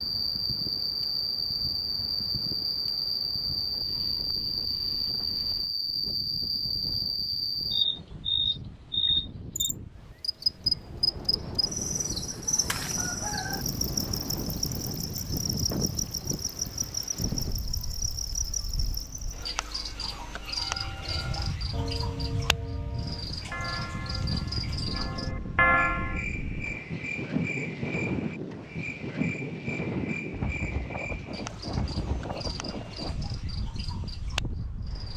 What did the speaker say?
(no speech)